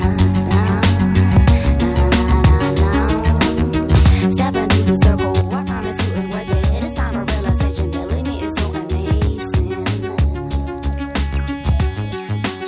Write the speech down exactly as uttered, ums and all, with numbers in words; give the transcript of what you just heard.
(no speech)